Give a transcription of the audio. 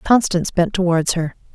Constance bent towards her.